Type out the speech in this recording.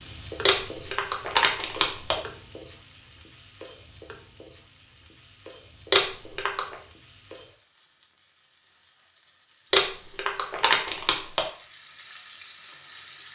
(no speech)